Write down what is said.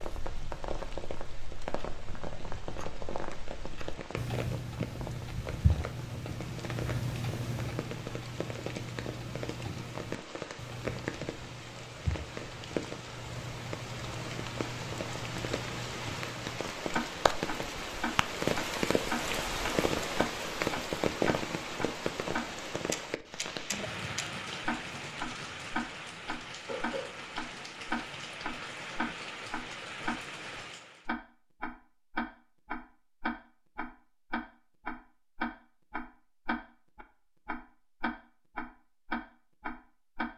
(no speech)